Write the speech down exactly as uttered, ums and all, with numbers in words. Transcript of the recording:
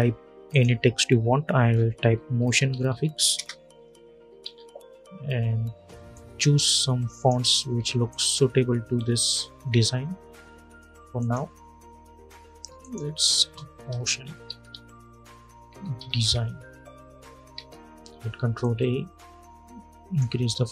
type any text you want. I will type motion graphics and choose some fonts which look suitable to this design. For now, it's motion design. Hit Control A, increase the